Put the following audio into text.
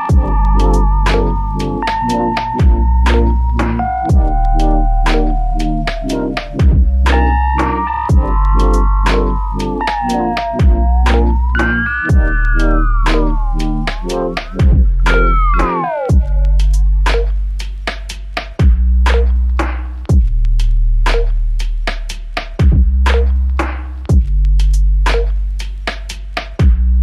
(no speech)